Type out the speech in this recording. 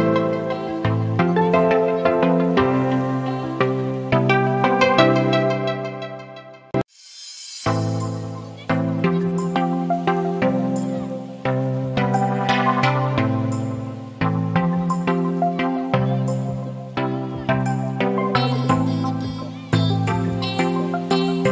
(no speech)